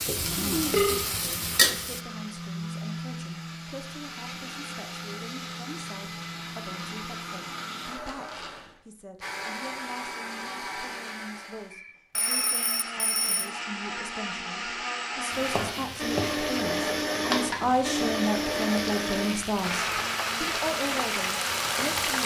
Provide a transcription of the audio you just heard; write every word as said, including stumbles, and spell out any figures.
Take the handsprings and attention close to the half-dozen steps leading from the side of Andrew Hopkins. "Come back," he said, and he had a mastering in his voice. Everything out of his mute astonishment. His face was absolutely clean, and his eyes shone like from the opening stars. "Think all over again. Next time